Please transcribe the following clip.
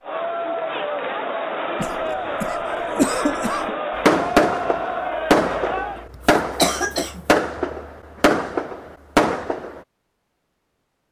(no speech)